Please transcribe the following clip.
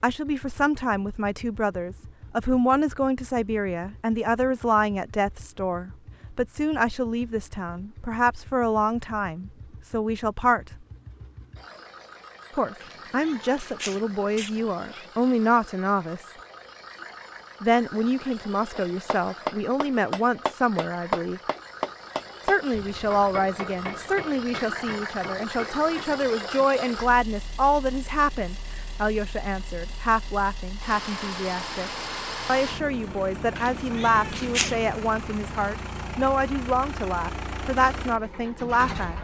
I shall be for some time with my 2 brothers, of whom one is going to Siberia and the other is lying at death's door. But soon I shall leave this town, perhaps for a long time, so we shall part. Of course, I am just such a little boy as you are, only not a novice. Then, when you came to Moscow yourself, we only met once somewhere, I believe. Certainly we shall all rise again, certainly we shall see each other, and shall tell each other with joy and gladness all that has happened, Alyosha answered, half laughing, half enthusiastic. I assure you, boys, that as he laughs he will say at once in his heart, "No, I do long to laugh, for that's not a thing to laugh at."